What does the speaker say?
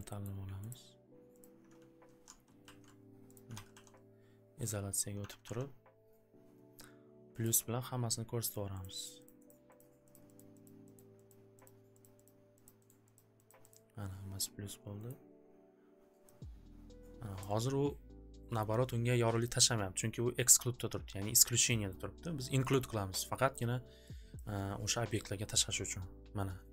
tanlab olamiz. Izolyatsiyaga o'tib turib, plyus bilan hammasini ko'rsatib yuboramiz. Mana hammasi plyus bo'ldi. Hozir u naborot unga yorug'lik tashlamayapti, chunki u exclude'da turibdi, ya'ni исключениеda turibdi. Biz include qilamiz, faqatgina o'sha obyektlarga tashlash uchun. Mana